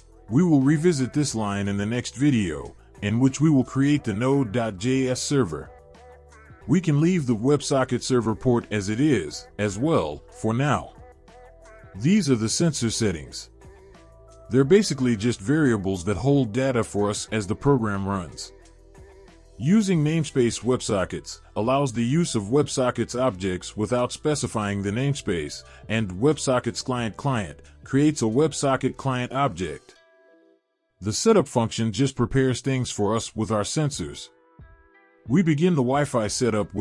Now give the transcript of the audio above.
We will revisit this line in the next video, in which we will create the Node.js server. We can leave the WebSocket server port as it is, as well, for now. These are the sensor settings. They're basically just variables that hold data for us as the program runs. Using namespace WebSockets allows the use of WebSockets objects without specifying the namespace, and WebSockets client creates a WebSocket client object. The setup function just prepares things for us with our sensors. We begin the Wi-Fi setup